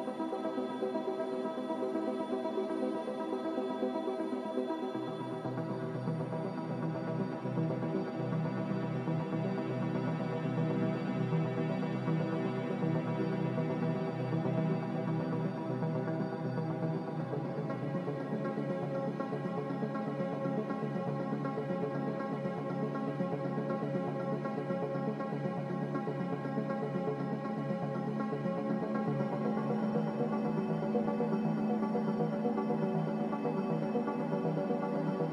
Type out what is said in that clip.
(no speech)